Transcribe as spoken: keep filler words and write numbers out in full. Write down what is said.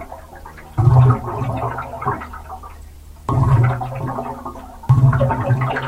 (no speech)